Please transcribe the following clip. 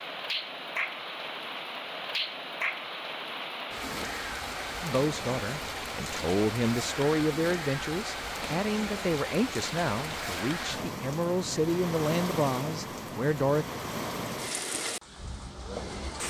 Beau's daughter, and told him the story of their adventures, adding that they were anxious now to reach the Emerald City in the land of Oz, where Dorothy...